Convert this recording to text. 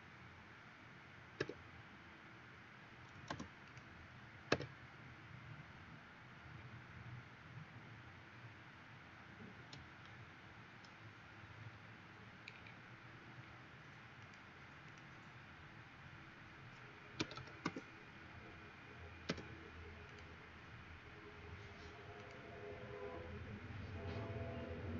(no speech)